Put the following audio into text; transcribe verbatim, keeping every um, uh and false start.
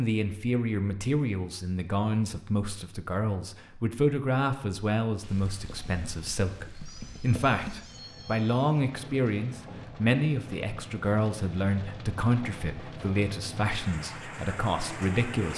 the inferior materials in the gowns of most of the girls would photograph as well as the most expensive silk. In fact, by long experience, many of the extra girls had learned to counterfeit the latest fashions at a cost ridiculous